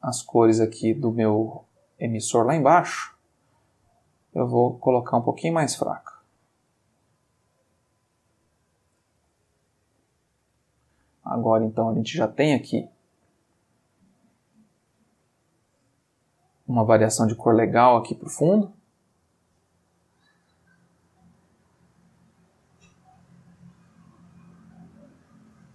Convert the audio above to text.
as cores aqui do meu emissor lá embaixo, eu vou colocar um pouquinho mais fraca. Agora então a gente já tem aqui uma variação de cor legal aqui para o fundo.